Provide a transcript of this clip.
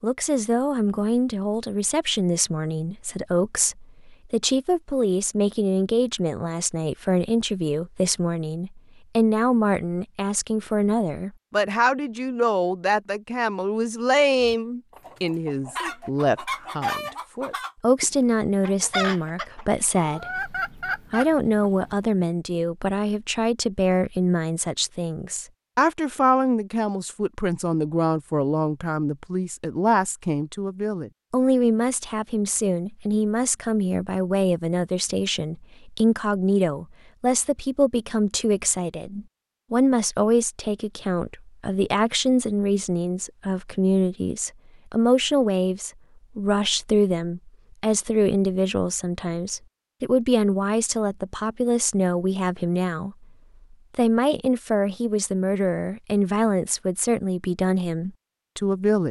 "Looks as though I'm going to hold a reception this morning," said Oakes. "The chief of police making an engagement last night for an interview this morning, and now Martin asking for another." "But how did you know that the camel was lame in his left hind foot?" Oakes did not notice the remark, but said, "I don't know what other men do, but I have tried to bear in mind such things." After following the camel's footprints on the ground for a long time, the police at last came to a village. "Only we must have him soon, and he must come here by way of another station, incognito, lest the people become too excited. One must always take account of the actions and reasonings of communities. Emotional waves rush through them, as through individuals sometimes. It would be unwise to let the populace know we have him now. They might infer he was the murderer, and violence would certainly be done him." To a village.